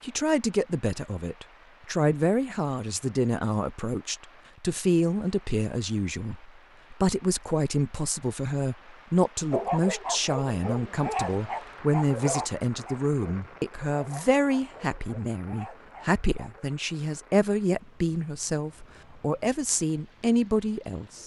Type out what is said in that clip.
He tried to get the better of it, tried very hard as the dinner hour approached, to feel and appear as usual. But it was quite impossible for her not to look most shy and uncomfortable when their visitor entered the room. Make her very happy, Mary, happier than she has ever yet been herself or ever seen anybody else.